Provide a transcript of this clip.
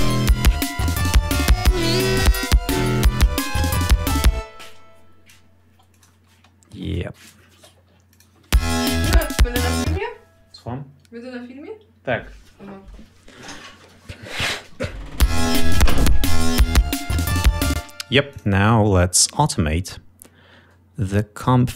Yep. Będę na filmie? Słucham? Będę na filmie? Tak. No. Yep, now let's automate the comp